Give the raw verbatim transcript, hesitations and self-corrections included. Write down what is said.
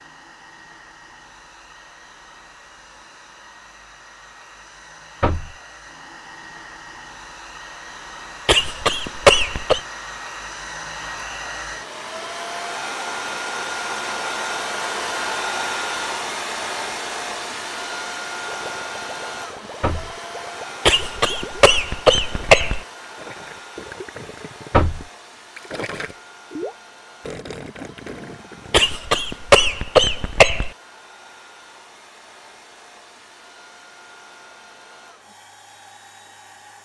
(no speech)